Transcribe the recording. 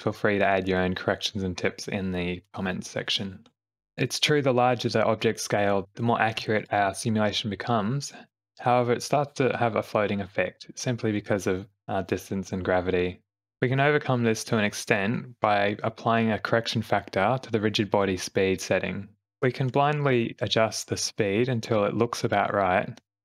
feel free to add your own corrections and tips in the comments section. It's true, the larger the object scale, the more accurate our simulation becomes. However, it starts to have a floating effect simply because of distance and gravity. We can overcome this to an extent by applying a correction factor to the rigid body speed setting. We can blindly adjust the speed until it looks about right,